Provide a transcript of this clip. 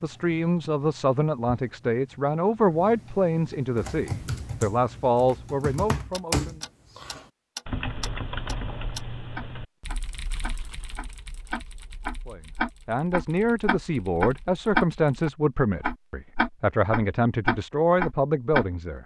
The streams of the southern Atlantic states ran over wide plains into the sea. Their last falls were remote from ocean. And as near to the seaboard as circumstances would permit, after having attempted to destroy the public buildings there.